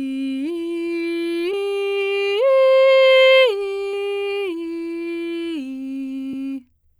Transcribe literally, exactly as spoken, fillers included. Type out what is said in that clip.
(no speech)